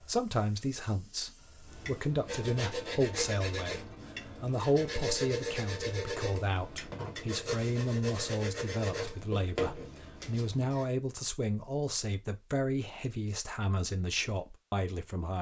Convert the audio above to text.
Sometimes these hunts were conducted in a wholesale way, and the whole posse of the county would be called out. His frame and muscles developed with labour, and he was now able to swing all save the very heaviest hammers in the shop idly from home.